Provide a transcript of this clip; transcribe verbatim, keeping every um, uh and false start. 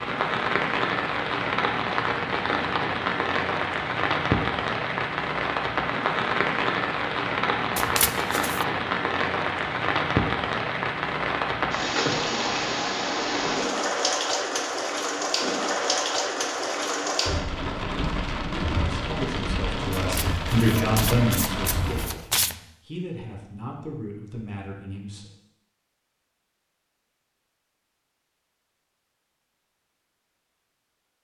He that hath not the root of the matter in himself.